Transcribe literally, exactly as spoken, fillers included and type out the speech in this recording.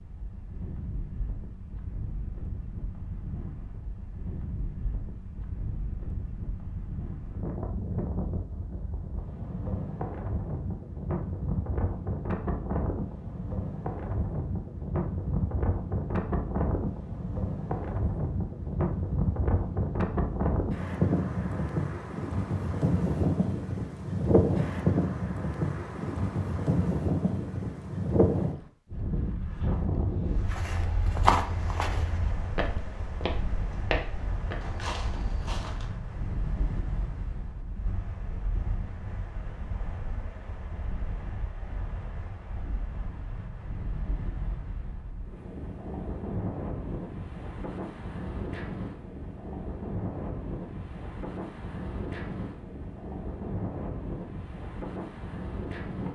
(no speech)